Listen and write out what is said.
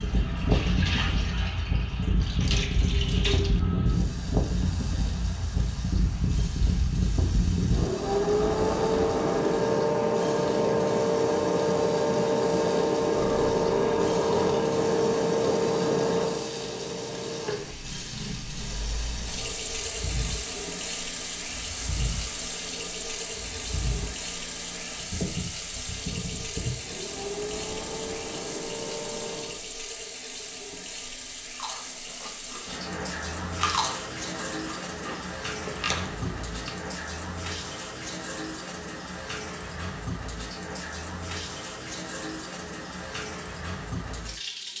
(no speech)